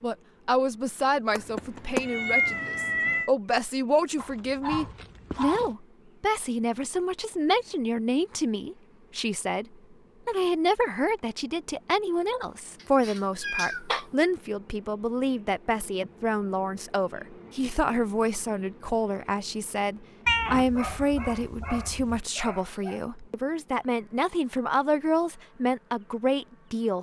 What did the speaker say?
But I was beside myself with pain and wretchedness. Oh, Bessie, won't you forgive me? No, Bessie never so much as mentioned your name to me, she said. And I had never heard that she did to anyone else. For the most part, Linfield people believed that Bessie had thrown Lawrence over. He thought her voice sounded colder as she said, I am afraid that it would be too much trouble for you. That meant nothing from other girls meant a great deal